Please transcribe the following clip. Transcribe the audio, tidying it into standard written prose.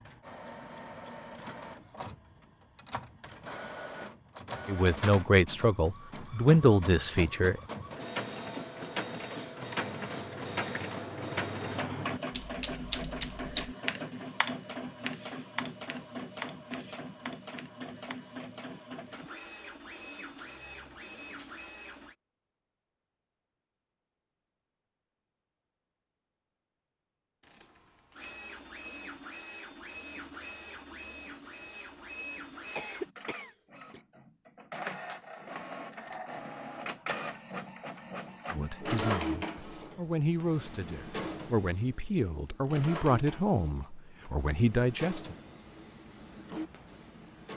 With no great struggle, dwindled this feature. His own, or when he roasted it, or when he peeled, or when he brought it home, or when he digested.